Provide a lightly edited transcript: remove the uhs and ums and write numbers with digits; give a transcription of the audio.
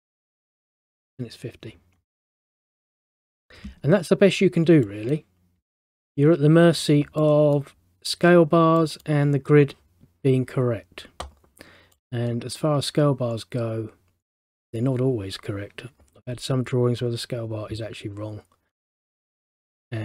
and it's 50. And that's the best you can do, really. You're at the mercy of scale bars and the grid being correct. And as far as scale bars go, they're not always correct. I've had some drawings where the scale bar is actually wrong.